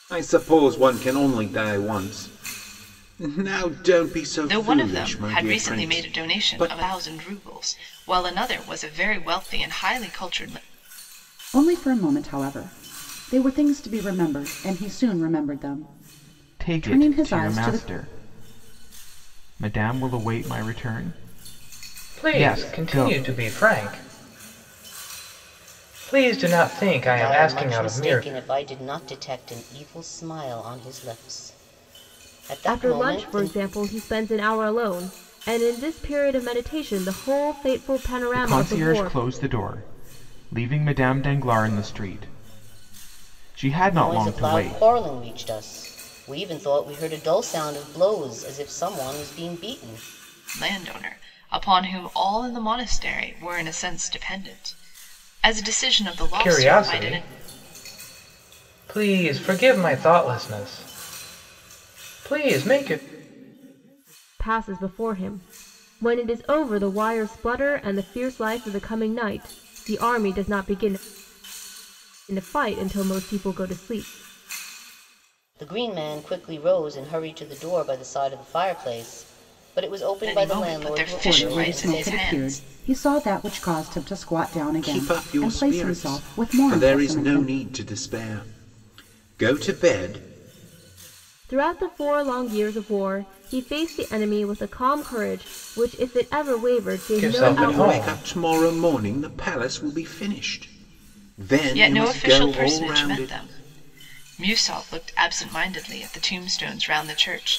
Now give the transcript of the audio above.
I suppose one can only die once. Now don't be so foolish, my dear Prince. One of them had recently made a donation of 1,000 rubles, while another was a very wealthy and highly cultured man. Only for a moment, however. They were things to be remembered, and he soon remembered them. Take it to your master. Madame will await my return. Please, continue to be frank. Please do not think I am asking out of mere... I am much mistaken if I did not detect an evil smile on his lips. After lunch, for example, he spends an hour alone, and in this period of meditation the whole fateful panorama of the war... The concierge closed the door, leaving Madame Danglars in the street. She had not long to wait. Quarreling reached us. We even thought we heard a dull sound of blows, as if someone was being beaten. Landowner, upon whom all in the monastery were in a sense dependent. As a decision of the lawsuit, Curiosity. Please forgive my thoughtlessness. Please make it. Passes before him. When it is over, the wires splutter, and the fierce life of the coming night. The army does not begin in a fight until most people go to sleep. The green man quickly rose and hurried to the door by the side of the fireplace, but it was opened by the landlord who appeared. He saw that which caused him to squat down again and place himself with more. For there is no need to despair. Go to bed. Throughout the 4 long years of war, he faced the enemy with a calm courage, which, if it ever wavered, gave no outlet. Wake up tomorrow morning, the palace will be finished. Then yet no official personage met them. Musault looked absent-mindedly at the tombstones round the church,